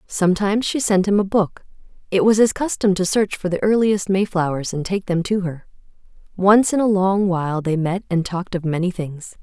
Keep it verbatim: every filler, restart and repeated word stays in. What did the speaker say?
Sometimes she sent him a book. It was his custom to search for the earliest Mayflowers and take them to her. Once in a long while they met and talked of many things.